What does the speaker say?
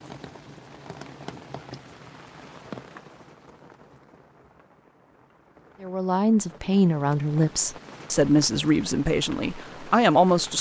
There were lines of pain around her lips, said Mrs. Reeves impatiently. I am almost